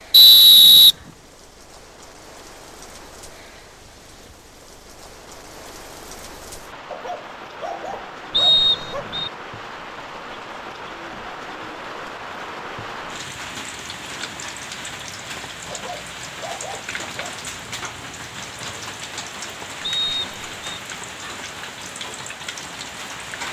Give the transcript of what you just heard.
(no speech)